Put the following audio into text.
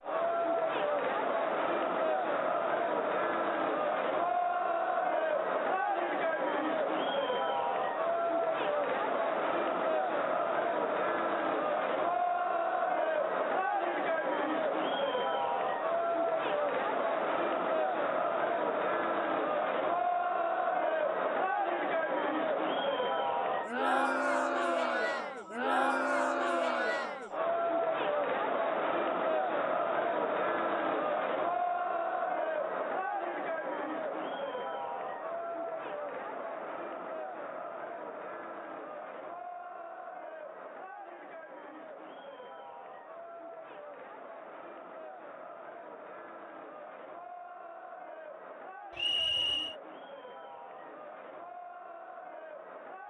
(no speech)